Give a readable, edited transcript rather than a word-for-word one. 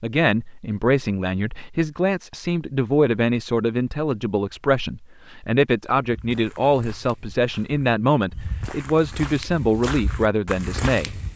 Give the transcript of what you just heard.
Again, embracing Lanyard, his glance seemed devoid of any sort of intelligible expression, and if its object needed all his self-possession in that moment, it was to dissemble relief rather than dismay.